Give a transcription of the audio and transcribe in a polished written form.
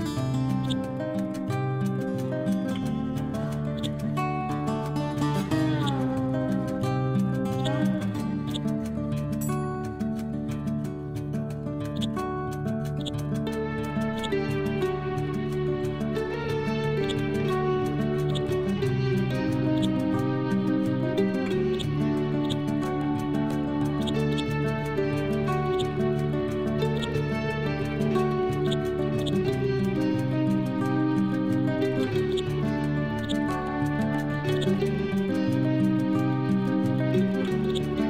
(no speech)